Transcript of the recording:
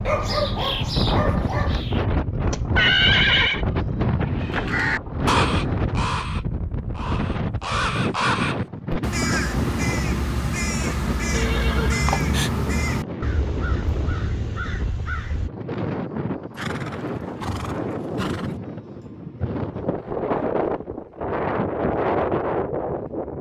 (no speech)